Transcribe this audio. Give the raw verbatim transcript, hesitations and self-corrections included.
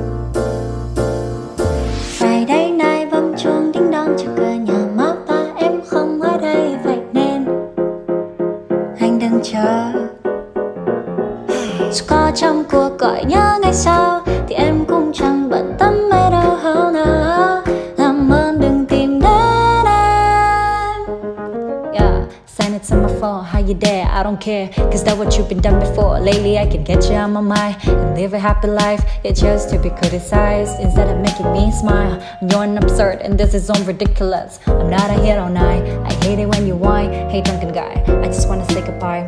Friday night vòng chuông đinh đong trước cửa nhà má ta, em không ở đây vậy nên anh đừng chờ. Dù có trong cuộc gọi nhớ ngày sau thì em cũng chẳng bận tâm mấy đâu hơn nữa. Làm ơn đừng tìm đến em. Yeah, sign it to my phone, how you there? I don't care, cause that's what you've been done before. Lately I can get you on my mind and live a happy life. You chose to be criticized instead of making me smile. You're an absurd and this is so ridiculous. I'm not a hero nine. I hate it when you whine. Hey drunken guy, I just wanna say goodbye.